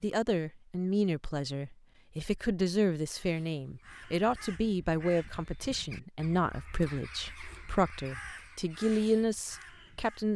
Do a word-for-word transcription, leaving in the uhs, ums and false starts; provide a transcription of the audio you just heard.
The other and meaner pleasure, if it could deserve this fair name, it ought to be by way of competition and not of privilege. Proctor, Tigillianus, Captain